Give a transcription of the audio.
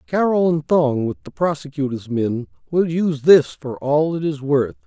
Carol and Thong, with the prosecutor's men, will use this for all it is worth.